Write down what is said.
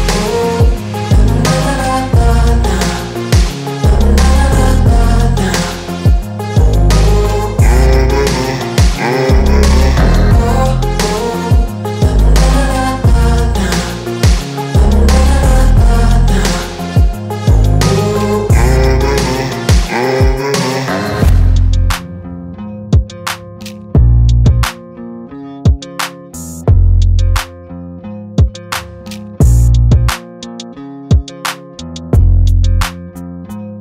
(no speech)